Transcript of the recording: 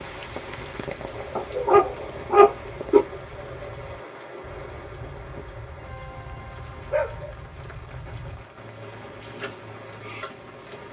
(no speech)